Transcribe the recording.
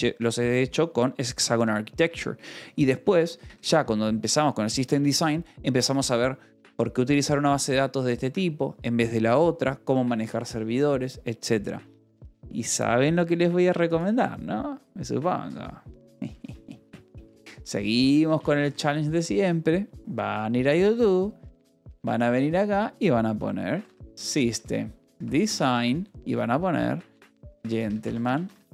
los he hecho con Hexagon Architecture. Y después, ya cuando empezamos con el System Design, empezamos a ver por qué utilizar una base de datos de este tipo en vez de la otra, cómo manejar servidores, etc. Y saben lo que les voy a recomendar, ¿no? Me supongo. Seguimos con el challenge de siempre. Van a ir a YouTube, van a venir acá y van a poner System Design y van a poner Gentleman